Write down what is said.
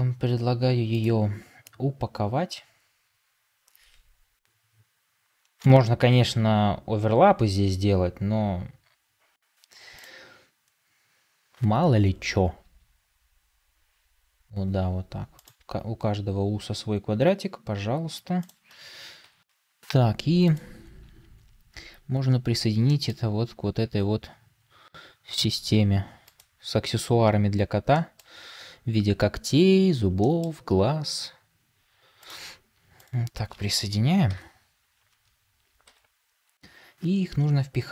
Предлагаю ее упаковать. Можно, конечно, оверлапы здесь сделать, но мало ли чё. Вот да, вот так. У каждого уса свой квадратик, пожалуйста. Так, и можно присоединить это вот к вот этой вот системе с аксессуарами для кота в виде когтей, зубов, глаз. Так, присоединяем. И их нужно впихать.